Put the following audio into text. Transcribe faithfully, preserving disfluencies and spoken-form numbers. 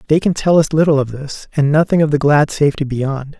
They can tell us little of this, and nothing of the glad safety beyond.